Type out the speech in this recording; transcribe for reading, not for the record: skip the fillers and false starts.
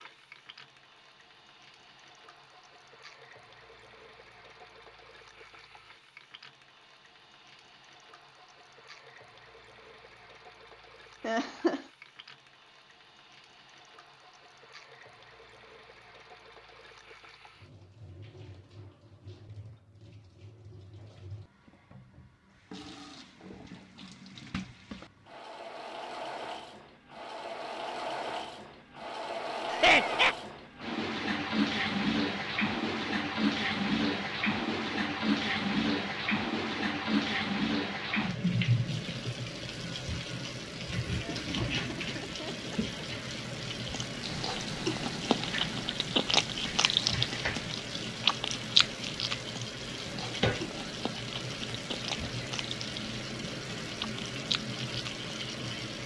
(no speech)